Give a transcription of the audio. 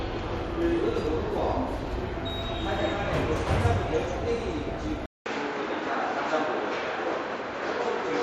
(no speech)